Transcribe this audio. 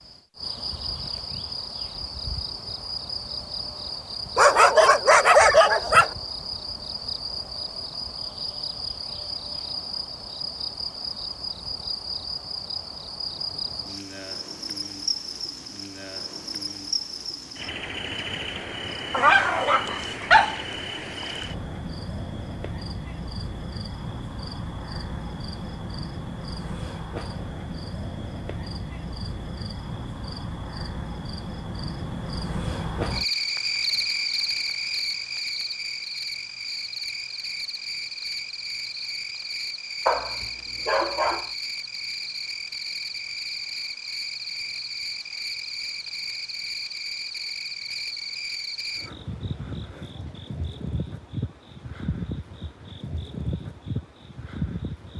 (no speech)